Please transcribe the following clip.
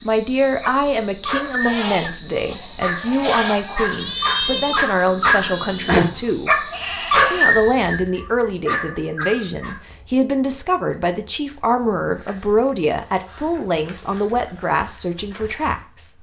My dear, I am a king among men today, and you are my queen, but that's in our own special country too. Coming out the land in the early days of the invasion, he had been discovered by the chief armorer of Barodia at full length on the wet grass searching for tracks.